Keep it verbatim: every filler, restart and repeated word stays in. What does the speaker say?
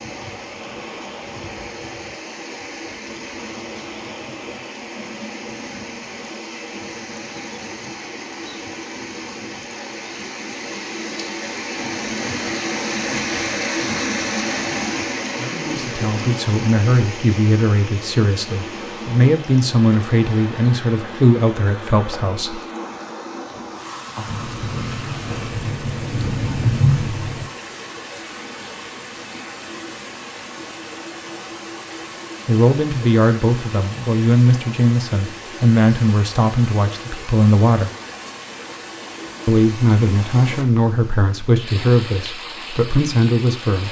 Tell be so in a hurry, he reiterated seriously. It may have been someone afraid to leave any sort of clue out there at Phelps' house. They rolled into the yard, both of them, while you and Mister Jameson and Manton were stopping to watch the people in the water. Neither Natasha nor her parents wished to hear of this, but Prince Andrew was firm,